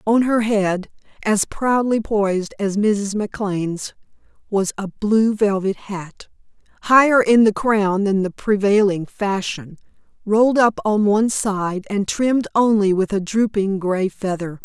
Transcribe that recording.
On her head, as proudly poised as Mrs. McLean's, was a blue velvet hat, higher in the crown than the prevailing fashion, rolled up on one side and trimmed only with a drooping gray feather.